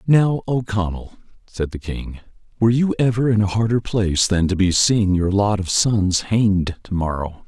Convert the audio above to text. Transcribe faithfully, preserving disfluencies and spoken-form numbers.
"Now, O'Connell," said the king, "were you ever in a harder place than to be seeing your lot of sons hanged tomorrow?"